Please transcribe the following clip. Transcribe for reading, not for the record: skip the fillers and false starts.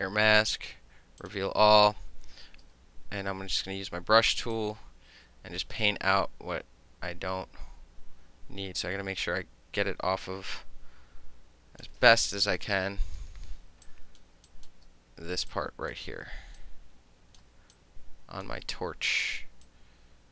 Air mask, reveal all, and I'm just going to use my brush tool and just paint out what I don't need. So I got to make sure I get it off of as best as I can this part right here on my torch.